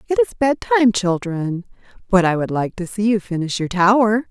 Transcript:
It is bedtime, children, but I would like to see you finish your tower.